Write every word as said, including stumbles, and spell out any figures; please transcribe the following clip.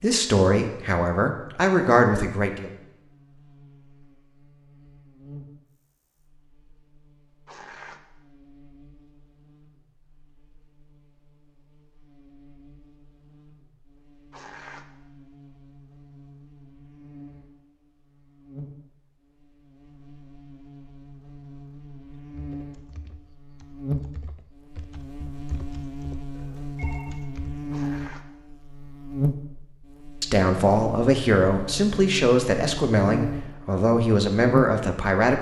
This story, however, I regard with a great deal. Downfall of a hero simply shows that Esquemeling, although he was a member of the piratical